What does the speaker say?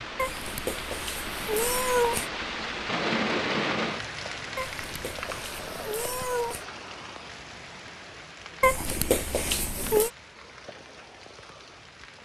(no speech)